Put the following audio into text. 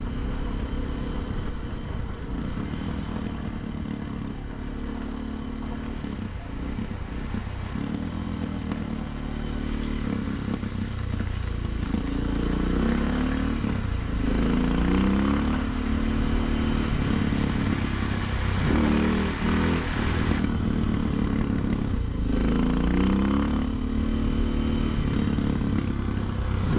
(no speech)